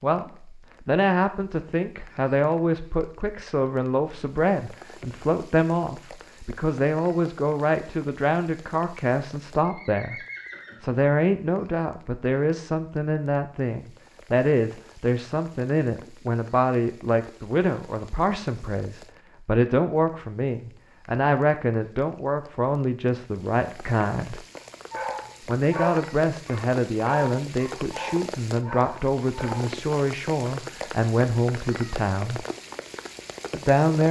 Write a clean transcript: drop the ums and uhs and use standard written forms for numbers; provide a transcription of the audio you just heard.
Well, then I happened to think how they always put quicksilver in loaves of bread and float them off, because they always go right to the drowned carcass and stop there. So there ain't no doubt but there is something in that thing. That is, there's something in it when a body like the widow or the parson prays, but it don't work for me, and I reckon it don't work for only just the right kind. When they got abreast ahead of the island, they quit shooting and dropped over to the Missouri shore and went home to the town. Down there